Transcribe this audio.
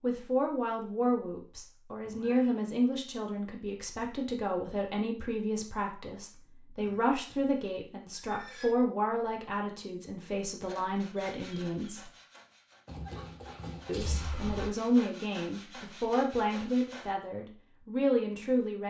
with 4 wild war whoops, or as near them as English children could be expected to go without any previous practice, they rushed through the gate and struck 4 warlike attitudes in face of the line of Red Indians. And that it was only a game, the 4 blanketed, feathered, really and truly Red